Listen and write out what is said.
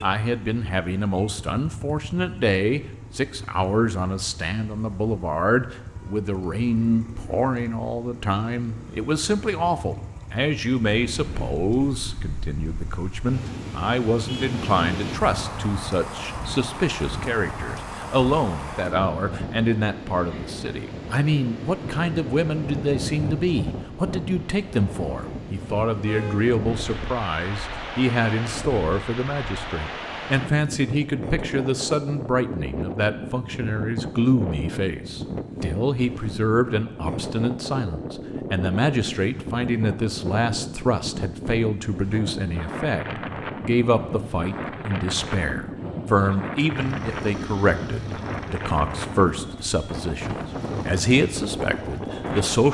I had been having a most unfortunate day, 6 hours on a stand on the boulevard, with the rain pouring all the time. It was simply awful. As you may suppose, continued the coachman, I wasn't inclined to trust two such suspicious characters, alone at that hour and in that part of the city. I mean, what kind of women did they seem to be? What did you take them for? He thought of the agreeable surprise he had in store for the magistrate, and fancied he could picture the sudden brightening of that functionary's gloomy face. Still, he preserved an obstinate silence, and the magistrate, finding that this last thrust had failed to produce any effect, gave up the fight in despair, firm even if they corrected Lecoq's first suppositions. As he had suspected, the social